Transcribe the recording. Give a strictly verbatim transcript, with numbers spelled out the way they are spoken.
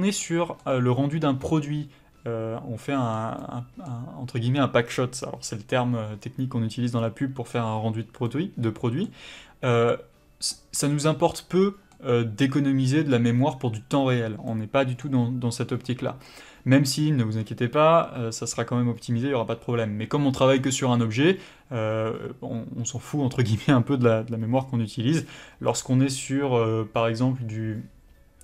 On est sur euh, le rendu d'un produit. Euh, on fait un, un, un, entre guillemets un pack shot. Alors c'est le terme euh, technique qu'on utilise dans la pub pour faire un rendu de produit. De produit. Euh, ça nous importe peu euh, d'économiser de la mémoire pour du temps réel. On n'est pas du tout dans, dans cette optique-là. Même si, ne vous inquiétez pas, euh, ça sera quand même optimisé, il n'y aura pas de problème. Mais comme on travaille que sur un objet, euh, on, on s'en fout entre guillemets un peu de la, de la mémoire qu'on utilise. Lorsqu'on est sur, euh, par exemple, du,